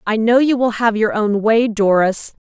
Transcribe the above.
I know you will have your own way, Doris.